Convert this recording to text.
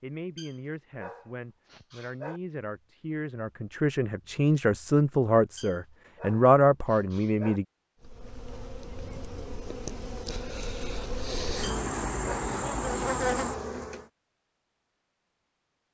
It may be in years hence, when our needs and our tears and our contrition have changed our sinful hearts, sir, and wrought our pardon, we may meet again.